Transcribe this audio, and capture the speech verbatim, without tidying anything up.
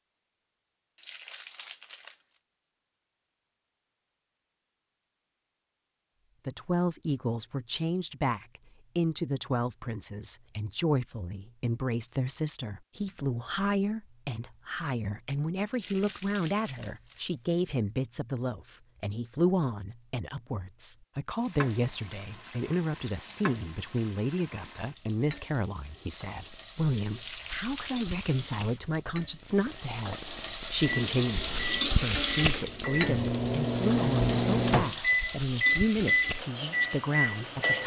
The twelve eagles were changed back into the twelve princes and joyfully embraced their sister. He flew higher and higher, and whenever he looked round at her, she gave him bits of the loaf, and he flew on and upwards. "I called there yesterday and interrupted a scene between Lady Augusta and Miss Caroline," he said. "William, how could I reconcile it to my conscience not to help?" she continued, for it seized it greedily and flew on so fast that in a few minutes he reached the ground at the